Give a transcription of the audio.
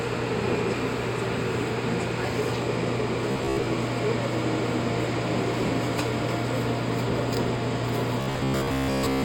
(no speech)